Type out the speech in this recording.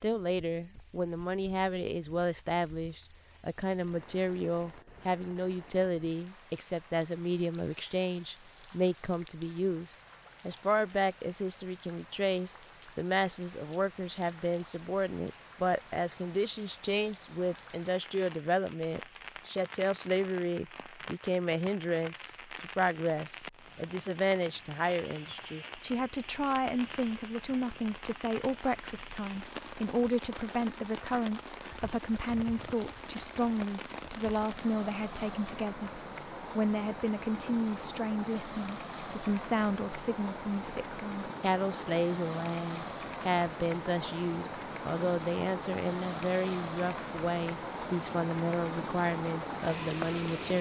Still later, when the money habit is well established, a kind of material having no utility except as a medium of exchange may come to be used. As far back as history can be traced, the masses of workers have been subordinate, but as conditions changed with industrial development, chattel slavery became a hindrance to progress, a disadvantage to higher industry. She had to try and think of little nothings to say all breakfast time in order to prevent the recurrence of her companion's thoughts too strongly to the last meal they had taken together, when there had been a continual strained listening for some sound or signal from the sick gun. Cattle, slaves, and land have been thus used, although they answer in a very rough way these fundamental requirements of the money material.